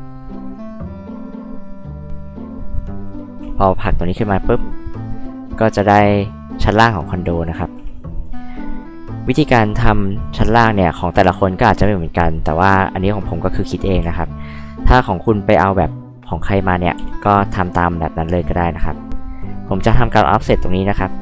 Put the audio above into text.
พอผลักตัวนี้ขึ้นมาปุ๊บก็จะได้ชั้นล่างของคอนโดนะครับวิธีการทำชั้นล่างเนี่ยของแต่ละคนก็อาจจะไม่เหมือนกันแต่ว่าอันนี้ของผมก็คือคิดเองนะครับถ้าของคุณไปเอาแบบของใครมาเนี่ยก็ทำตามแบบนั้นเลยก็ได้นะครับผมจะทำการ offset ตรงนี้นะครับ